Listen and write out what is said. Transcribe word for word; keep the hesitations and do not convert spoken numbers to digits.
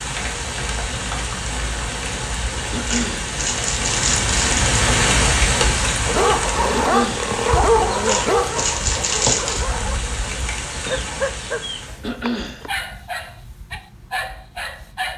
(no speech)